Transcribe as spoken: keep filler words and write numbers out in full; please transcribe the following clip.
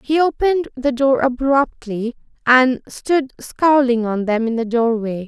He opened the door abruptly and stood scowling on them in the doorway.